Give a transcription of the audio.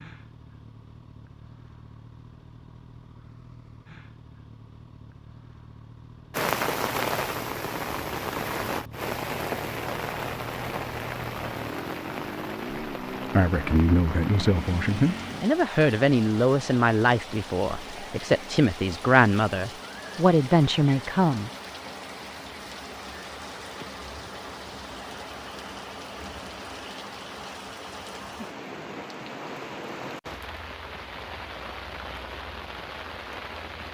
I reckon you know that yourself, Washington. I never heard of any Lois in my life before, except Timothy's grandmother. What adventure may come?